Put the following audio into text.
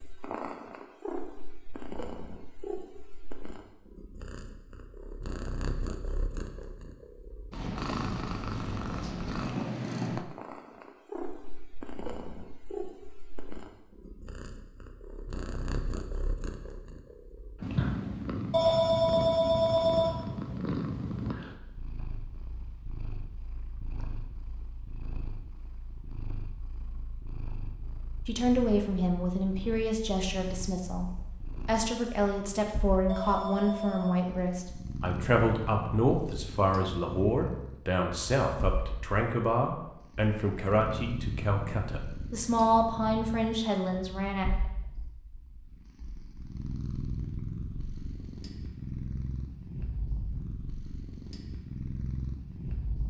She turned away from him with an imperious gesture of dismissal. Esterbrook Elliott stepped forward and caught one firm white wrist. I've travelled up north as far as Lahore, down south up to Tranquebar, and from Karachi to Calcutta. The small, pine-fringed headlands ran out.